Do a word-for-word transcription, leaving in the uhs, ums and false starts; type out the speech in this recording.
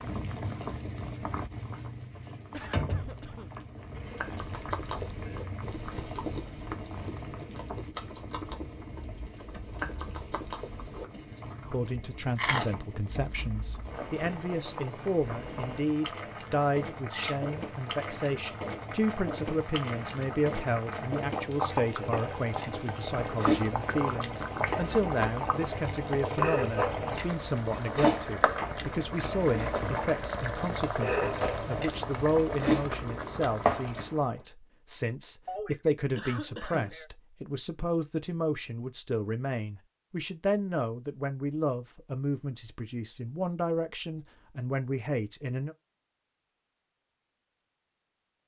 According to transcendental conceptions, the envious informer indeed died with shame and vexation. Two principal opinions may be upheld in the actual state of our acquaintance with the psychology of the feelings. Until now, this category of phenomena has been somewhat neglected, because we saw in it effects and consequences of which the role in emotion itself seemed slight, since, if they could have been suppressed, it was supposed that emotion would still remain. We should then know that when we love, a movement is produced in one direction, and when we hate in another.